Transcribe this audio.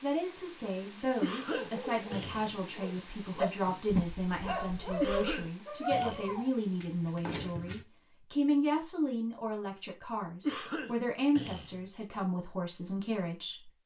That is to say, those, aside from the casual trade with people who dropped in as they might have done to a grocery to get what they really needed in the way of jewelry, came in gasoline or electric cars, where their ancestors had come with horses and carriage.